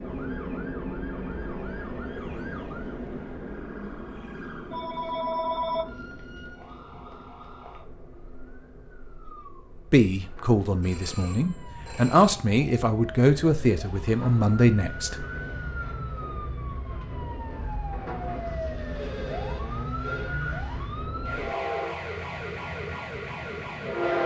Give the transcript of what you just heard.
B called on me this morning and asked me if I would go to a theatre with him on Monday next.